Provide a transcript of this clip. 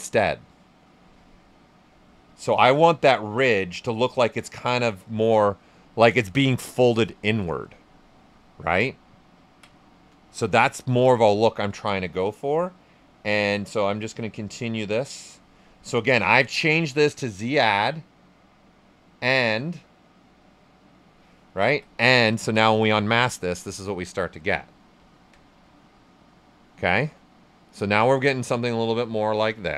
instead. So I want that ridge to look like it's kind of more like it's being folded inward, right? So that's more of a look I'm trying to go for. And so I'm just going to continue this. So again, I've changed this to Z-add and, right? And so now when we unmask this, this is what we start to get. Okay? So now we're getting something a little bit more like this.